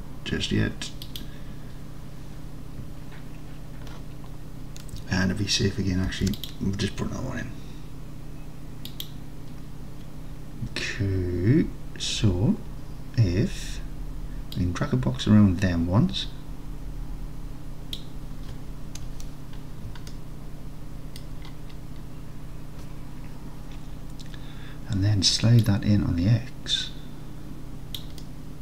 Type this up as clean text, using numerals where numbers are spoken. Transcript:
just yet. And to be safe again, actually, we'll just put another one in. Okay, so if we can drag a box around them once. And then slide that in on the X.